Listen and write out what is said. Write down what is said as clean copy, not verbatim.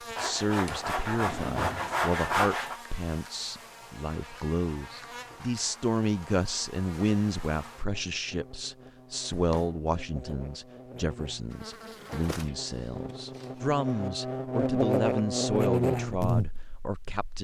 serves to purify, while the heart pants, life glows. These stormy gusts and winds waft precious ships, swelled Washingtons, Jeffersons, Lincoln sails. Drums, or to the leavened soil they trod, or captain